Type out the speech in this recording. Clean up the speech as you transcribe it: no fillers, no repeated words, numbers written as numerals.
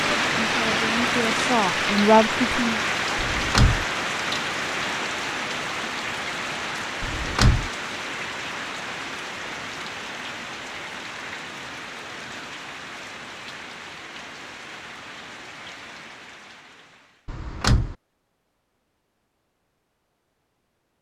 And Rob Coutinho.